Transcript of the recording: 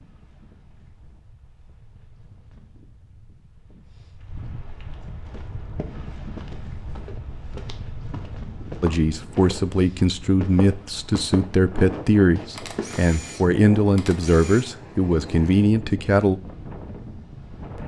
Forcibly construed myths to suit their pet theories, and for indolent observers, it was convenient to